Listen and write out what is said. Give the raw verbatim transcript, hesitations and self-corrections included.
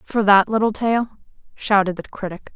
"For that little tale?" shouted the critic.